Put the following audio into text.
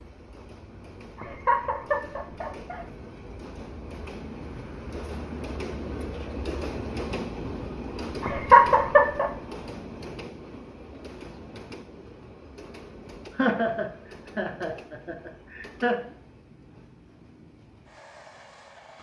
(no speech)